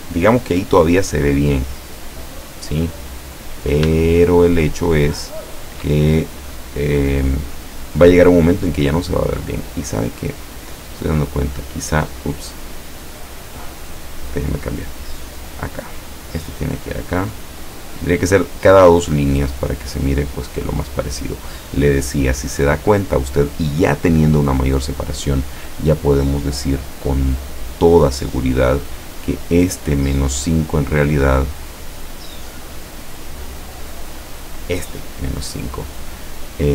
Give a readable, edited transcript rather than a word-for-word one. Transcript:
Digamos que ahí todavía se ve bien, ¿sí? Pero el hecho es que va a llegar un momento en que ya no se va a ver bien. Y sabe que estoy dando cuenta, quizá, déjenme cambiar acá, este tiene que ir acá, tendría que ser cada 2 líneas para que se mire pues que lo más parecido. Le decía, si se da cuenta usted, y ya teniendo una mayor separación, ya podemos decir con toda seguridad que este -5 en realidad, este -5